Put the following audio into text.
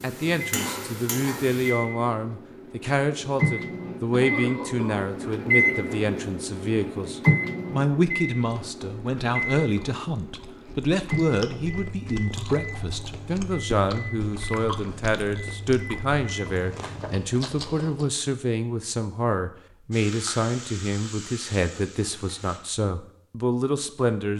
At the entrance to the Rue de Lyon-Arme, the carriage halted, the way being too narrow to admit of the entrance of vehicles. My wicked master went out early to hunt, but left word he would be in to breakfast. Jean Valjean, who, soiled and tattered, stood behind Javert, and whom the porter was surveying with some horror, made a sign to him with his head that this was not so. The little splendors